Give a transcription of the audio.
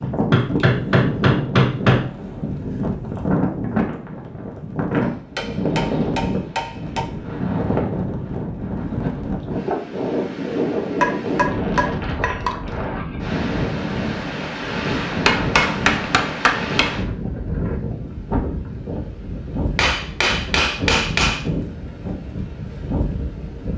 (no speech)